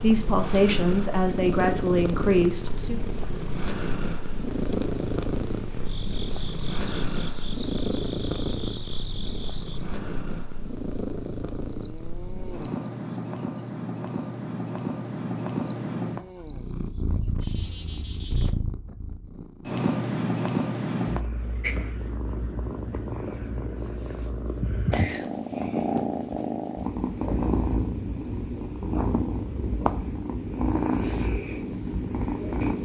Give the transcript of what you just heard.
These pulsations, as they gradually increased,